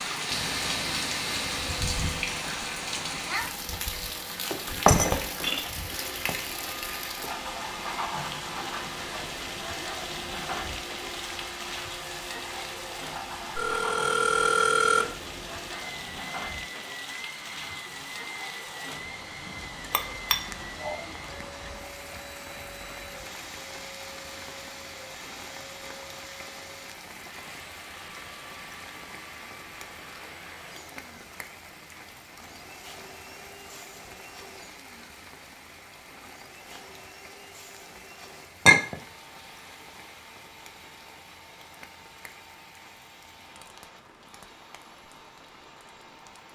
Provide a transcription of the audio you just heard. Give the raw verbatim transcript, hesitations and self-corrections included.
(no speech)